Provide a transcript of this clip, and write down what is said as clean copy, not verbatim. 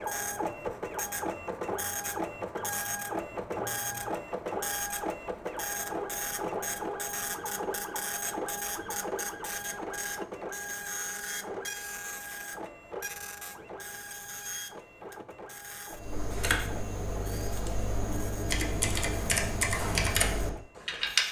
(no speech)